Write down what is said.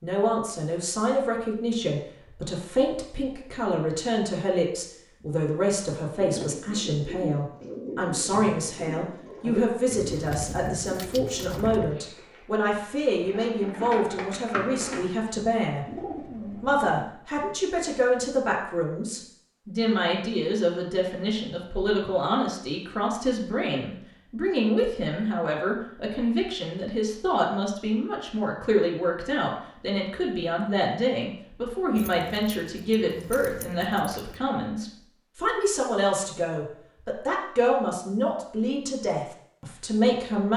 No answer, no sign of recognition, but a faint pink colour returned to her lips, although the rest of her face was ashen pale. "I'm sorry, Miss Hale. You have visited us at this unfortunate moment, when I fear you may be involved in whatever risk we have to bear. Mother, hadn't you better go into the back rooms?" Dim ideas of a definition of political honesty crossed his brain, bringing with him, however, a conviction that his thought must be much more clearly worked out than it could be on that day, before he might venture to give it birth in the House of Commons. "Find me someone else to go, but that girl must not bleed to death to make her